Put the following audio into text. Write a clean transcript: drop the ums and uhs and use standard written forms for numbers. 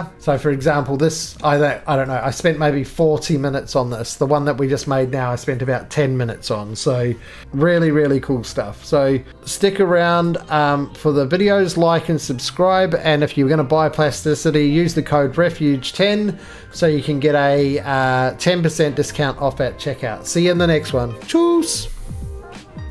So for example, this, I don't know, I spent maybe 40 minutes on this. The one that we just made now, I spent about 10 minutes on. So really, really cool stuff. So stick around for the videos, like and subscribe. And if you're going to buy Plasticity, use the code REFUGE10 so you can get a 10% discount off at checkout. See you in the next one. Tschüss!